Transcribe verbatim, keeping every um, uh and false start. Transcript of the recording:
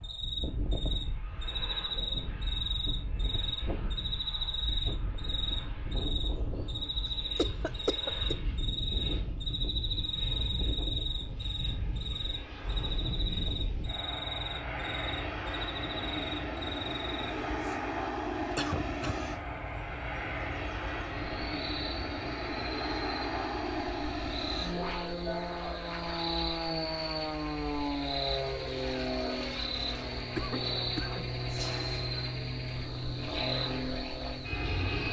(no speech)